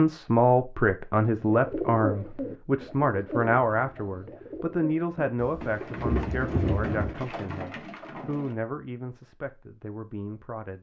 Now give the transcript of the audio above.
small prick on his left arm, which smarted for an hour afterward, but the needles had no effect upon the scarcely more Jack Pumpkinhead, who never even suspected they were being prodded.